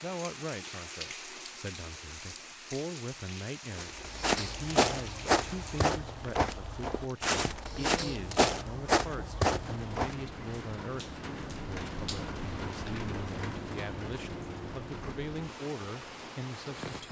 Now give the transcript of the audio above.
"Thou art right, Sancho," said Don Quixote; "for with a knight errant, if he has 2 fingers' breadth of good fortune, it is the strongest hearts and the mightiest world on earth, where public fears lead a man to the abolition of the prevailing order and the substitution